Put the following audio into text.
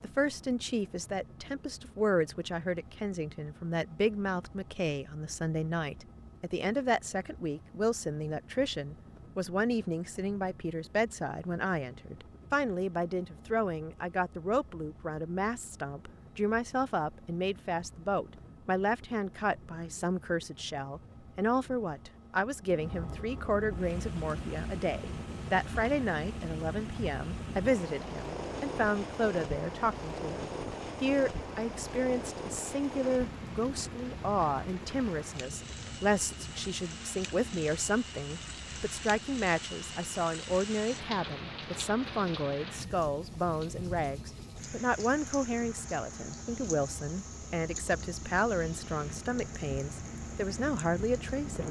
The first in chief is that tempest of words which I heard at Kensington from that big-mouthed Mackay on the Sunday night. At the end of that second week, Wilson, the electrician, was one evening sitting by Peter's bedside when I entered. Finally, by dint of throwing, I got the rope loop round a mast stump, drew myself up, and made fast the boat, my left hand cut by some cursed shell, and all for what? I was giving him 3/4 grains of morphia a day. That Friday night at 11 p.m., I visited him, and found Clodagh there talking to him. Here I experienced a singular, ghostly awe and timorousness, lest she should sink with me or something. But striking matches, I saw an ordinary cabin with some fungoids, skulls, bones, and rags, but not one cohering skeleton. To Wilson, and except his pallor and strong stomach pains, there was now hardly a trace of